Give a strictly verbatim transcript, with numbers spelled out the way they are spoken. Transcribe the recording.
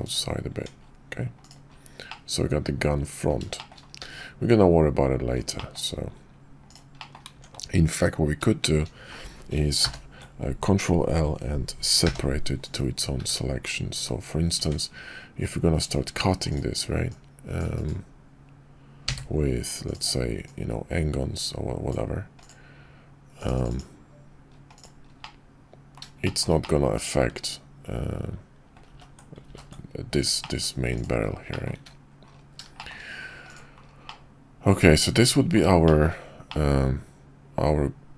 outside a bit. Okay, so we got the gun front. We're gonna worry about it later. So in fact, what we could do is uh, Control L and separate it to its own selection. So for instance, if we're gonna start cutting this, right, um, with, let's say, you know, N-gons or whatever, um, it's not gonna affect uh, this this main barrel here, right? Okay, so this would be our um, our